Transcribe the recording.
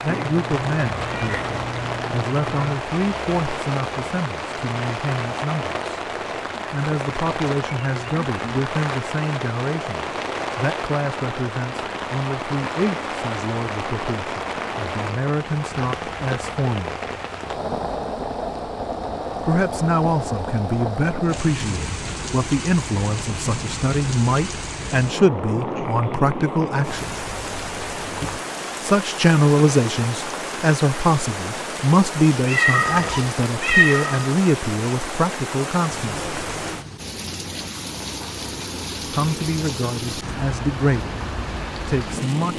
That group of men, therefore, has left only 3/4 enough descendants to maintain its numbers. And as the population has doubled within the same generation, that class represents only 3/8 as large a proportion of the American stock as formerly. Perhaps now also can be better appreciated what the influence of such a study might and should be on practical action. Such generalizations as are possible must be based on actions that appear and reappear with practical constancy, come to be regarded as degrading, takes much